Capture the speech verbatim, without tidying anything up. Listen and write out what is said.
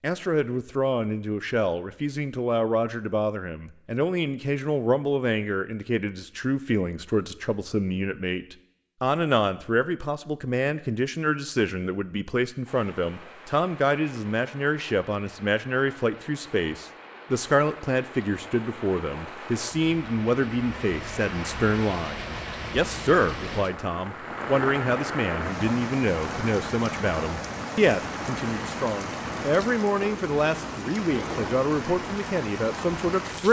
Astro had withdrawn into a shell, refusing to allow Roger to bother him, and only an occasional rumble of anger indicated his true feelings toward his troublesome unit mate. On and on, through every possible command, condition, or decision that would be placed in front of him, Tom guided his imaginary ship on its imaginary flight through space. The scarlet-clad figure stood before them, his seamed and weather-beaten face set in stern line. "Yes, sir," replied Tom, wondering how this man, who didn't even know, could know so much about him. "Yet," continued Strong, "every morning for the last three weeks I've got a report from McKenny about some sort of